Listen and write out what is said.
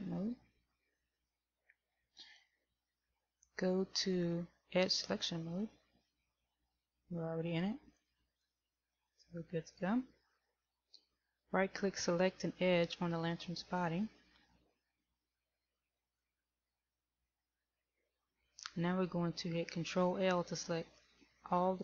No. Go to edge selection mode. We're already in it, so we're good to go. Right click, select an edge on the lantern's body. Now we're going to hit Control L to select all the